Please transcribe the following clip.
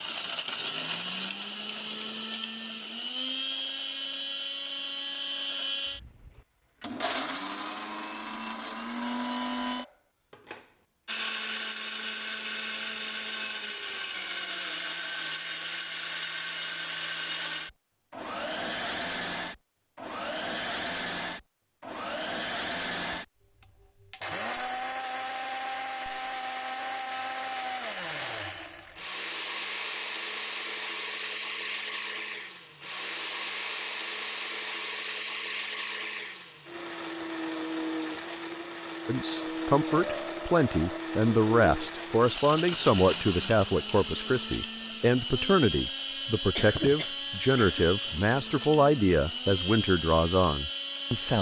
Comfort, plenty, and the rest, corresponding somewhat to the Catholic Corpus Christi, and paternity, the protective, generative, masterful idea as winter draws on.